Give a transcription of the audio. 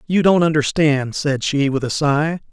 "You don't understand," said she with a sigh.